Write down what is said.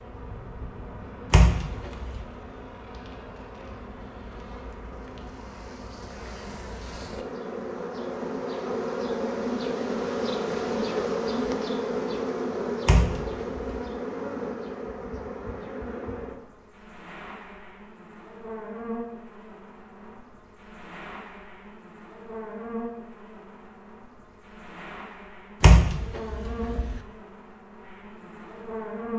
(no speech)